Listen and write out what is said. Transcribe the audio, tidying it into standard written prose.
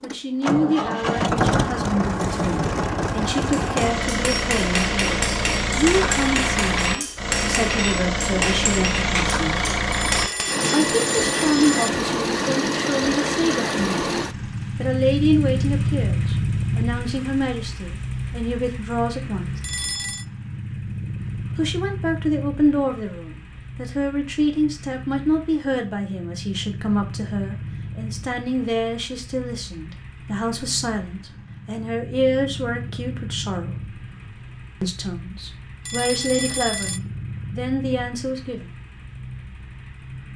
But she knew the hour at which her husband would return, and she took care to be at home at once. "You will come and see him," she said to the doctor as she left the castle. "I think this charming officer is going to show me the sabre to me." But a lady-in-waiting appeared, announcing Her Majesty, and he withdraws at once. So she went back to the open door of the room, that her retreating step might not be heard by him as he should come up to her, and standing there she still listened. The house was silent, and her ears were acute with sorrow. His tones, "Where is Lady Clavering?" Then the answer was given.